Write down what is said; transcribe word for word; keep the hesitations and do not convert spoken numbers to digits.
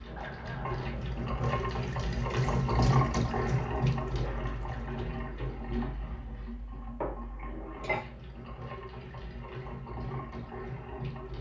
(no speech)